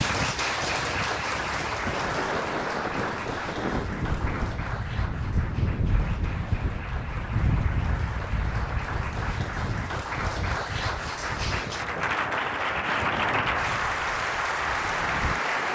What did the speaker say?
(no speech)